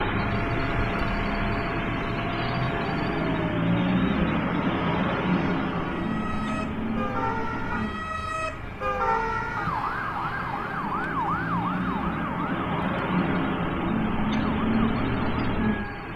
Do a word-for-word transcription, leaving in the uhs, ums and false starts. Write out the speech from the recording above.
(no speech)